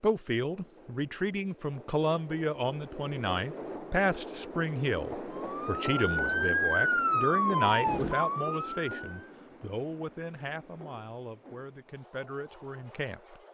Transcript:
Schofield, retreating from Columbia on the 29th, passed Spring Hill, where Cheatham was bivouacked, during the night without molestation, though within half a mile of where the Confederates were encamped.